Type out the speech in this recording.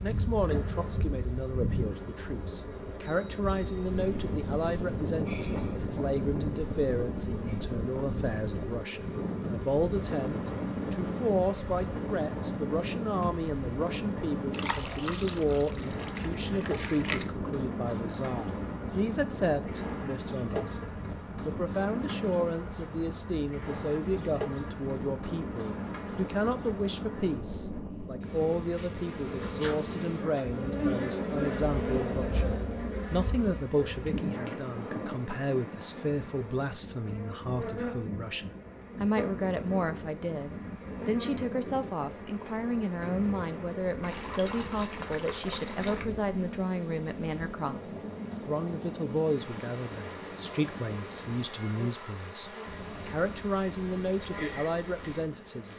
Next morning, Trotsky made another appeal to the troops, characterizing the note of the Allied representatives as a flagrant interference in the internal affairs of Russia, and a bold attempt to force by threats the Russian army and the Russian people to continue the war in execution of the treaties concluded by the Tsar. Please accept, Mr. Ambassador, the profound assurance of the esteem of the Soviet government toward your people, who cannot but wish for peace, like all the other peoples exhausted and drained by this unexampled butchery. Nothing that the Bolsheviki had done could compare with this fearful blasphemy in the heart of Holy Russia. I might regret it more if I did. Then she took herself off, inquiring in her own mind whether it might still be possible that she should ever preside in the drawing room at Manor Cross. A throng of little boys were gathered there, street waifs who used to be newsboys, characterizing the note of the Allied representatives as